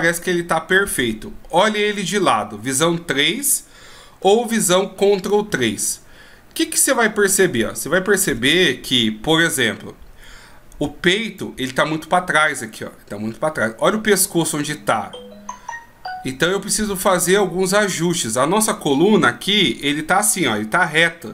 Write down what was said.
parece que ele está perfeito. Olhe ele de lado, visão 3 ou visão Ctrl 3. O que você vai perceber? Você vai perceber que, por exemplo, o peito ele está muito para trás aqui, ó. Tá muito para trás. Olha o pescoço onde está. Então eu preciso fazer alguns ajustes. A nossa coluna aqui, ele está assim, ó, ele está reto.